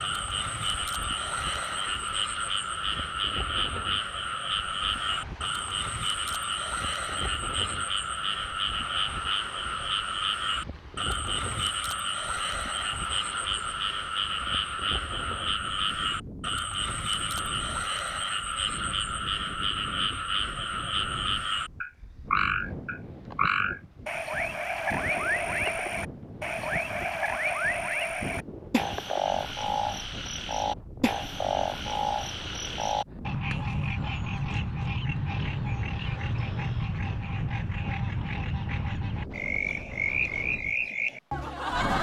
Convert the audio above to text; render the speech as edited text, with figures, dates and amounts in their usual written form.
(no speech)